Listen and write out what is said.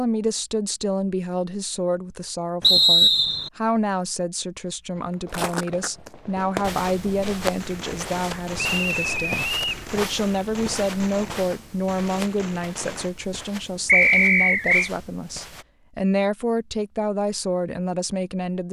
Palomides stood still and beheld his sword with a sorrowful heart. "How now," said Sir Tristram unto Palomides, "now have I the yet advantage as thou hadst me this day. But it shall never be said in no court, nor among good knights, that Sir Tristram shall slay any knight that is weaponless. And therefore take thou thy sword, and let us make an end of